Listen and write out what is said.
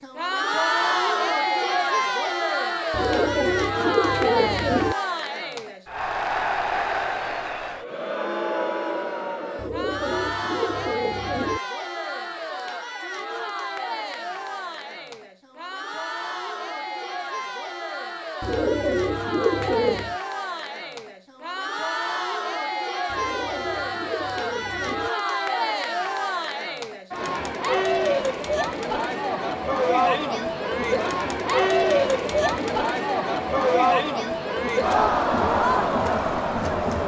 (no speech)